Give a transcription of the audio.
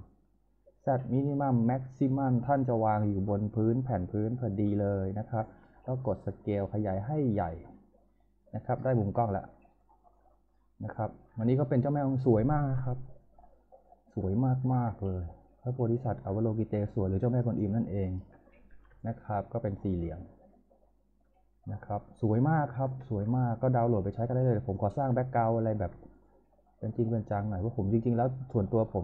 Z minimum maximum ท่านจะวางอยู่บนแผ่นพื้นพอดีเลยนะครับแล้วกดสเกลขยายให้ใหญ่นะครับได้มุมกล้องแล้วนะครับวันนี้ก็เป็นเจ้าแมวสวยมากครับสวยมากเลยพระโพธิสัตว์อวโลกิเตศวรหรือเจ้าแม่กวนอิมนั่นเองนะครับก็เป็น4เหลี่ยมนะครับสวยมากครับสวยมากก็ดาวน์โหลดไปใช้กันได้เลยผมขอสร้างแบ็คกราวด์อะไรแบบเป็นจริงเป็นจังหน่อยว่าผมจริงๆแล้วส่วนตัวผม